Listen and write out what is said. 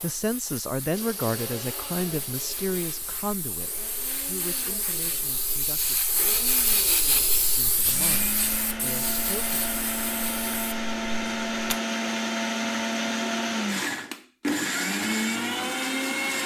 The senses are then regarded as a kind of mysterious conduit through which information is conducted into the mind. They are spoken.